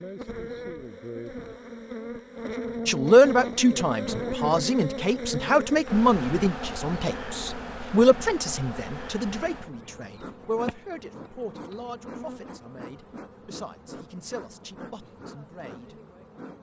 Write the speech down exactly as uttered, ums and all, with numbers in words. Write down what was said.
She'll learn about two types of parsing and capes and how to make money with inches on capes. We'll apprentice him then to the drapery trade, where I've heard it reported large profits are made. Besides, he can sell us cheap buttons and braid.